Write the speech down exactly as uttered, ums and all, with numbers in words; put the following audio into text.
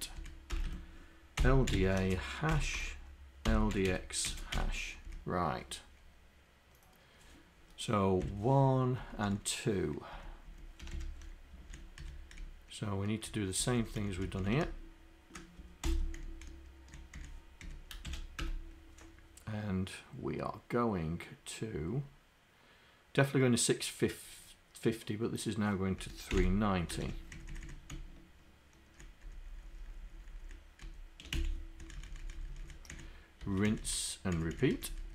L D A hash L D X hash. Right. So one and two. So we need to do the same thing as we've done here. And we are going to definitely going to six fifty, but this is now going to three ninety. Rinse and repeat.